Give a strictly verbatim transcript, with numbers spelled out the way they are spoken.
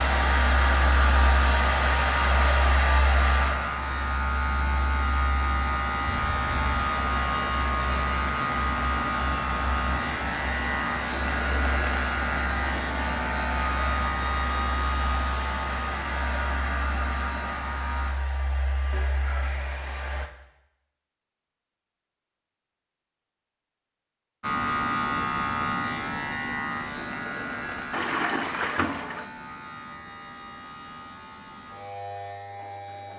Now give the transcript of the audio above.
(no speech)